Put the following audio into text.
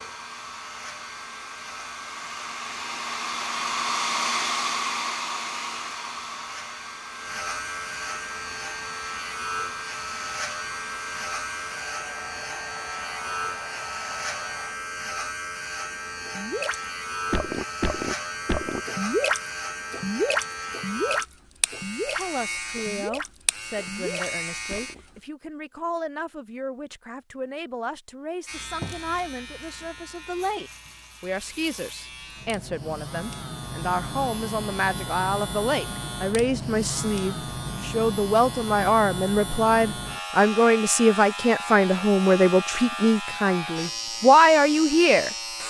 Tell us, Cleo, said Glinda earnestly, if you can recall enough of your witchcraft to enable us to raise the sunken island to the surface of the lake. We are Skeezers, answered one of them, and our home is on the magic isle of the lake. I raised my sleeve, showed the welt on my arm, and replied, I'm going to see if I can't find a home where they will treat me kindly. Why are you here?